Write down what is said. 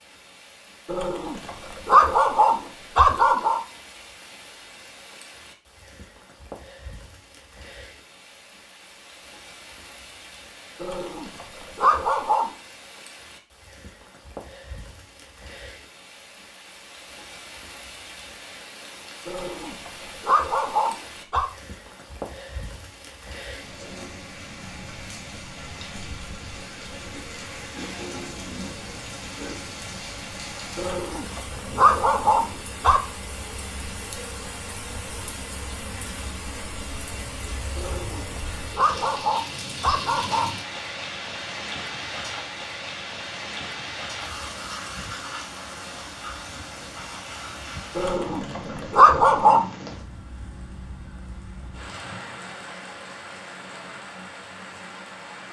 (no speech)